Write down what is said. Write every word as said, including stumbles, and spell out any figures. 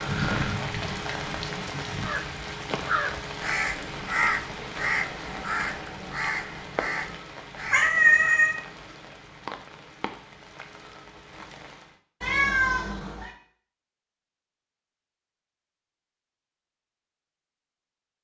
(no speech)